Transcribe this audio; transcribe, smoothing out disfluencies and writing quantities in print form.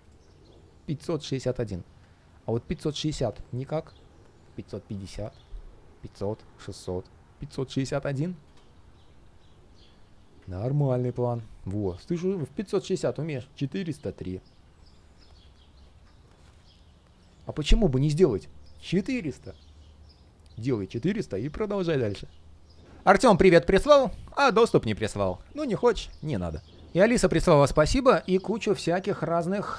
561. А вот 560 никак. 550, 500, 600, 561. Нормальный план. Вот, ты же в 560 умеешь. 403. А почему бы не сделать 400? Делай 400 и продолжай дальше. Артем привет прислал, а доступ не прислал. Ну не хочешь, не надо. И Алиса прислала спасибо и кучу всяких разных